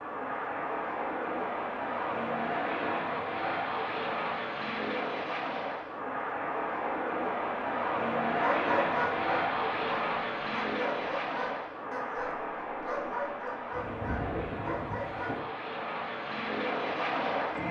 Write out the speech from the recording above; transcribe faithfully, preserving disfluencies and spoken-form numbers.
(no speech)